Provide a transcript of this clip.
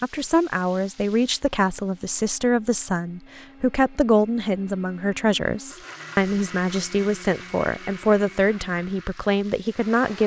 After some hours they reached the castle of the Sister of the Sun, who kept the golden hens among her treasures. And His Majesty was sent for, and for the third time he proclaimed that he could not give